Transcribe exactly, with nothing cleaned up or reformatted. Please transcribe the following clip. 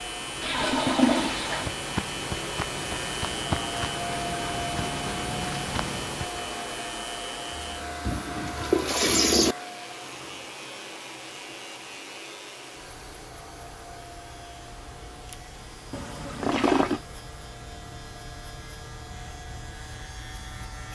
(no speech)